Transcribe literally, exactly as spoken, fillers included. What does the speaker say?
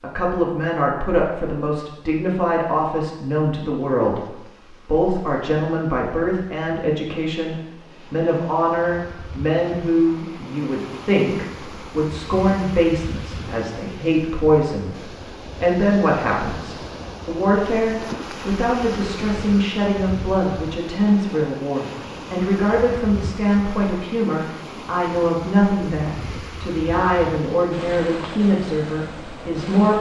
A couple of men are put up for the most dignified office known to the world. Both are gentlemen by birth and education, men of honor, men who, you would think, would scorn baseness as they hate poison. And then what happens? A warfare without the distressing shedding of blood which attends real war, and regarded from the standpoint of humor, I know of nothing that, to the eye of an ordinarily keen observer, is more